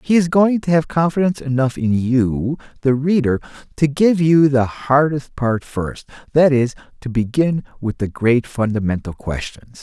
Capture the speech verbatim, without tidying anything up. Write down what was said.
He is going to have confidence enough in you, the reader, to give you the hardest part first. That is, to begin with the great fundamental questions.